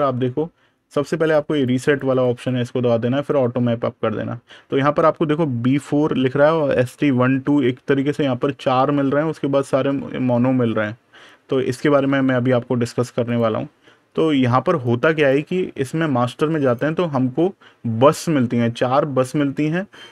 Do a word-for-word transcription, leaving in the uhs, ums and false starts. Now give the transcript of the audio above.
आप देखो सबसे पहले आपको ये रीसेट वाला ऑप्शन है, इसको दबा देना है, फिर ऑटो मैप अप कर देना। तो यहाँ पर आपको देखो बी फोर लिख रहा है और एस टी वन टू एक तरीके से यहाँ पर चार मिल रहे हैं, उसके बाद सारे मोनो मिल रहे हैं। तो इसके बारे में मैं अभी आपको डिस्कस करने वाला हूँ। तो यहाँ पर होता क्या है कि इसमें मास्टर में जाते हैं तो हमको बस मिलती हैं, चार बस मिलती हैं